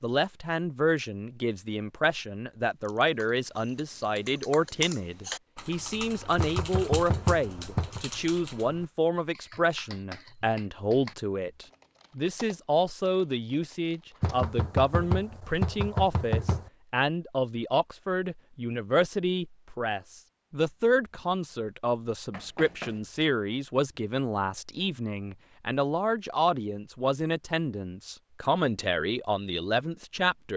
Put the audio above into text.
The left-hand version gives the impression that the writer is undecided or timid. He seems unable or afraid to choose one form of expression and hold to it. This is also the usage of the Government Printing Office and of the Oxford University Press. The third concert of the subscription series was given last evening, and a large audience was in attendance. Commentary on the 11th chapter